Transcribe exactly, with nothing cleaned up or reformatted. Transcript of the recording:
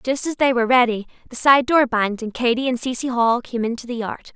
Just as they were ready, the side door banged and Katie and Cece Hall came into the yard.